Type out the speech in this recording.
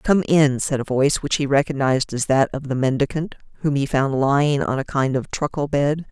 "Come in," said a voice which he recognized as that of the mendicant, whom he found lying on a kind of truckle bed.